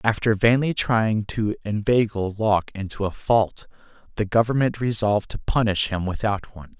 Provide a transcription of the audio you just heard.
After vainly trying to inveigle Locke into a fault, the government resolved to punish him without one.